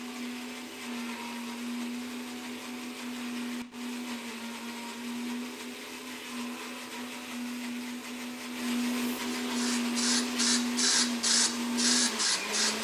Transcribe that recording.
(no speech)